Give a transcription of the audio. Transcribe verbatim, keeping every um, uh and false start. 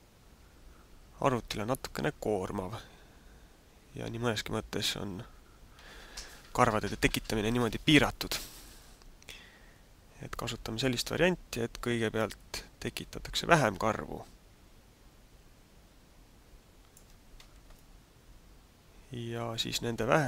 arvutile natukene koormav. Ja nii mõneski mõttes on karvade tekitamine niimoodi piiratud. Et kasutame sellist varianti, et kõigepealt tekitatakse vähem karvu. Ja siis nende vähem